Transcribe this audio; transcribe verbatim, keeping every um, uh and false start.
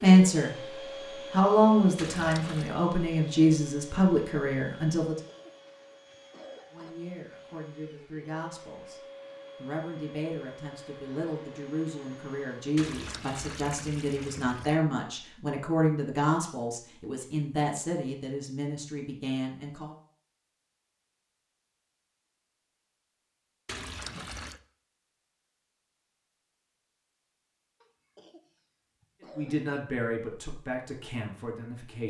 Answer. How long was the time from the opening of Jesus' public career until the one year, according to the three Gospels? The Reverend Debater attempts to belittle the Jerusalem career of Jesus by suggesting that he was not there much, when according to the Gospels, it was in that city that his ministry began and called. We did not bury, but took back to camp for identification.